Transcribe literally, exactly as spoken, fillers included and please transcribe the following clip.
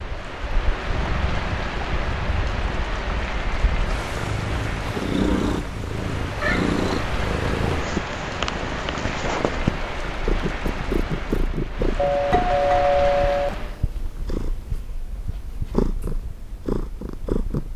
(no speech)